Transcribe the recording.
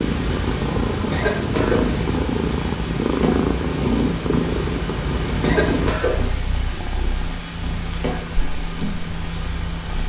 (no speech)